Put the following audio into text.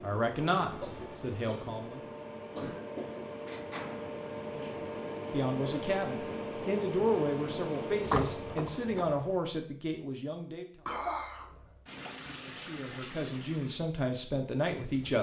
"I reckon not," said Hale calmly. Beyond was a cabin. In the doorway were several faces, and sitting on a horse at the gate was young Dave Talbot. She and her cousin June sometimes spent the night with each other.